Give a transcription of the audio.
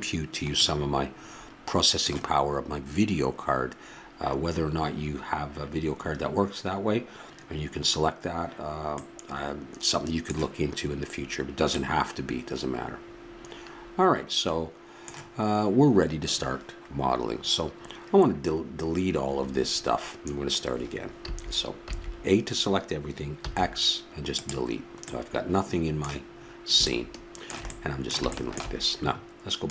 to use some of my processing power of my video card. Whether or not you have a video card that works that way, and you can select that, it's something you could look into in the future, but it doesn't have to be, it doesn't matter. Alright, so we're ready to start modeling. So I want to delete all of this stuff. I'm going to start again. So A to select everything, X, and just delete. So I've got nothing in my scene, and I'm just looking like this. Now let's go